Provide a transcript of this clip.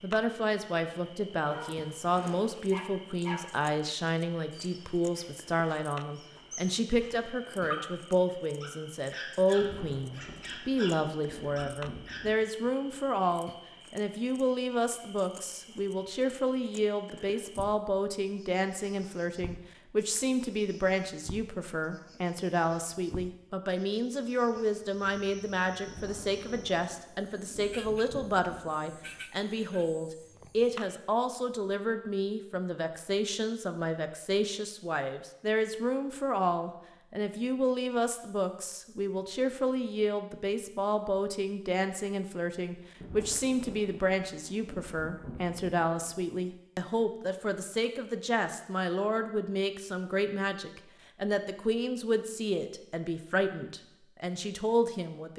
The butterfly's wife looked at Balki and saw the most beautiful queen's eyes shining like deep pools with starlight on them, and she picked up her courage with both wings and said, "O queen, be lovely forever. There is room for all, and if you will leave us the books, we will cheerfully yield the baseball, boating, dancing, and flirting, which seem to be the branches you prefer," answered Alice sweetly. "But by means of your wisdom I made the magic for the sake of a jest and for the sake of a little butterfly, and behold, it has also delivered me from the vexations of my vexatious wives. There is room for all, and if you will leave us the books, we will cheerfully yield the baseball, boating, dancing, and flirting, which seem to be the branches you prefer," answered Alice sweetly. "I hope that for the sake of the jest my lord would make some great magic, and that the queens would see it and be frightened." And she told him what the